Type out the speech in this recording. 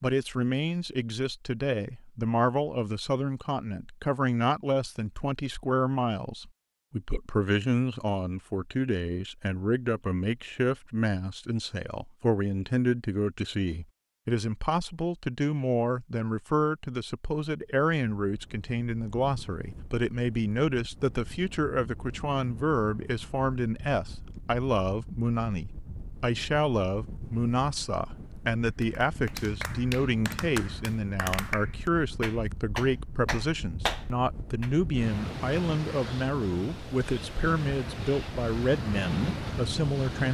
but its remains exist today, the marvel of the southern continent, covering not less than 20 square miles. We put provisions on for 2 days and rigged up a makeshift mast and sail, for we intended to go to sea. It is impossible to do more than refer to the supposed Aryan roots contained in the glossary, but it may be noticed that the future of the Quechuan verb is formed in S. I love Munani. I shall love Munasa, and that the affixes denoting case in the noun are curiously like the Greek prepositions. Not the Nubian island of Nauru, with its pyramids built by red men, a similar translation.